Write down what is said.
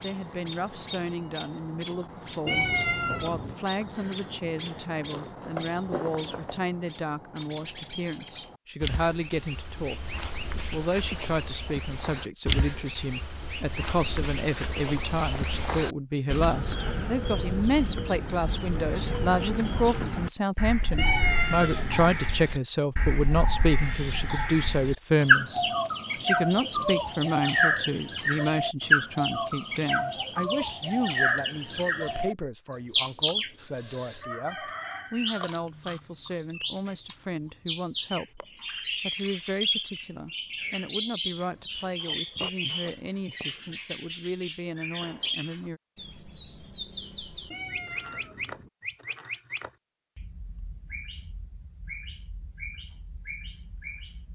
There had been rough stoning done in the middle of the floor, while the flags under the chairs and table and round the walls retained their dark, unwashed appearance. She could hardly get him to talk. Although she tried to speak on subjects that would interest him, at the cost of an effort every time which she thought would be her last. "They've got immense plate-glass windows, larger than Crawford's in Southampton." Margaret tried to check herself, but would not speak until she could do so with firmness. She could not speak for a moment or two for the emotion she was trying to keep down. "I wish you would let me sort your papers for you, Uncle," said Dorothea. "We have an old faithful servant, almost a friend, who wants help, but who is very particular, and it would not be right to plague her with giving her any assistance that would really be an annoyance and an irritation."